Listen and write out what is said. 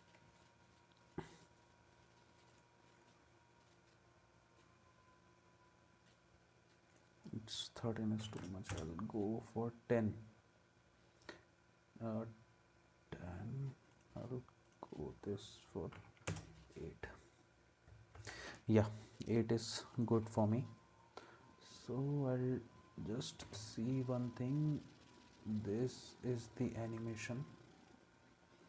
It's 13 is too much. I'll go for 10. 10. I'll go this for 8. Yeah, 8 is good for me. So I'll just see one thing. This is the animation.